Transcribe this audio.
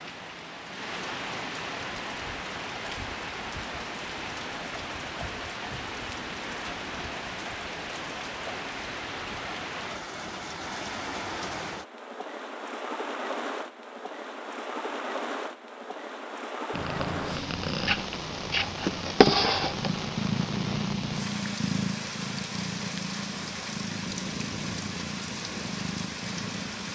(no speech)